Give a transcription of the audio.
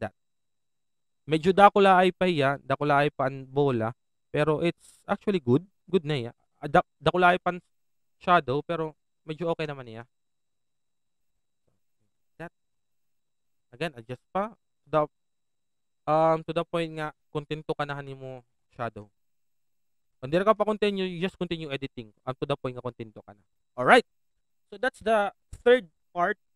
that. Medyo dako laay pa hiya, dako laay pan bola, pero it's actually good. Good na hiya. Dako laay pan shadow, pero medyo okay naman hiya. That. Again, adjust pa. To the point nga, kontento ka na mo shadow. Kung di ka pa continue, you just continue editing. To the point nga kontento ka na. Alright. So that's the third part